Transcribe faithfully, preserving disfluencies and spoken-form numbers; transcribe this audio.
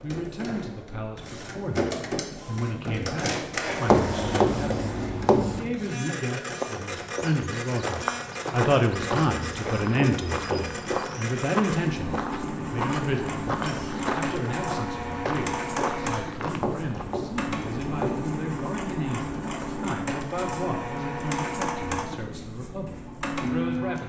We returned to the palace before him, and when he came back, finding us all together, he gave his new guests a most friendly welcome. I thought it was time to put an end to his stay, and with that intention made him a visit, when, after an absence of a year, my good friend received me as if I had been their guardian angel. I, for Bavois was appointed captain in the service of the Republic, and rose rapidly